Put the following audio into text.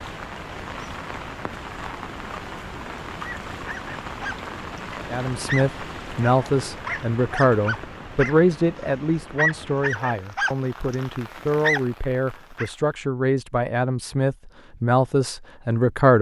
Adam Smith, Malthus, and Ricardo, but raised it at least 1 story higher. Only put into thorough repair the structure raised by Adam Smith, Malthus, and Ricardo.